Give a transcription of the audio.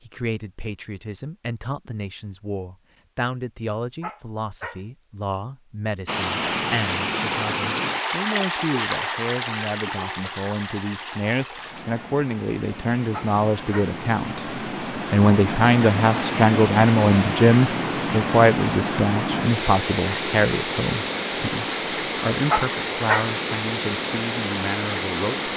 He created patriotism and taught the nations war, founded theology, philosophy, law, medicine, and photography. They know too that hares and rabbits often fall into these snares, and accordingly they turned his knowledge to good account. And when they find a half-strangled animal in the gym, they quietly dispatch, and if possible, carry it home. Are imperfect flowers hanging from trees in the manner of a rope?